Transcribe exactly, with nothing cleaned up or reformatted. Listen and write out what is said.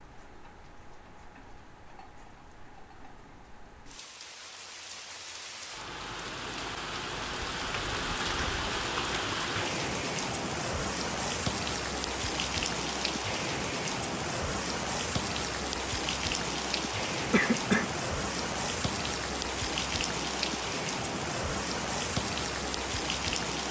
(no speech)